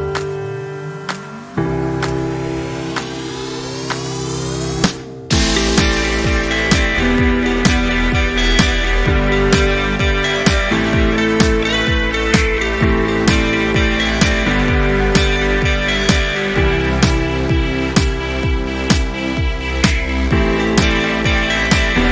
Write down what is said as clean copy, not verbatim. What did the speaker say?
(no speech)